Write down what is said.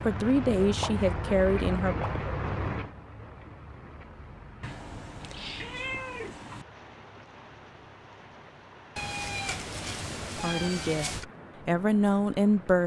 For 3 days she had carried in her parting gift, ever known in birth.